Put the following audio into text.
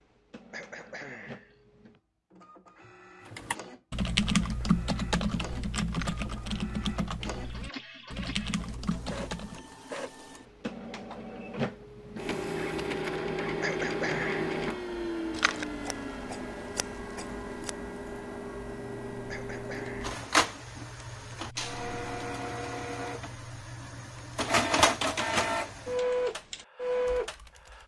(no speech)